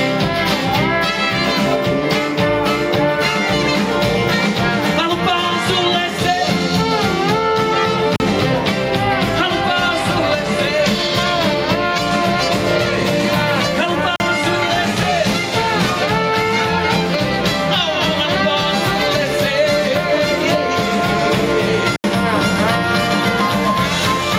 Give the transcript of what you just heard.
(no speech)